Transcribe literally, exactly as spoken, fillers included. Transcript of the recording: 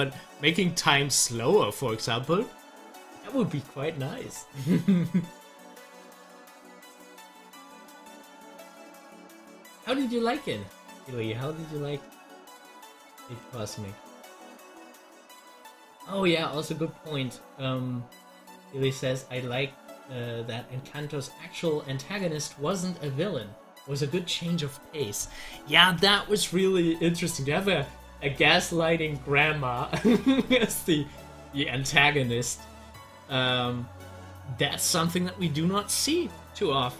But making time slower, for example, that would be quite nice. How did you like it? Anyway, how did you like it, Cosmic? Oh yeah, also good point. Um, Illy says, I like uh, that Encanto's actual antagonist wasn't a villain. It was a good change of pace. Yeah, that was really interesting to have a, a gaslighting grandma as the, the antagonist. Um, that's something that we do not see too often.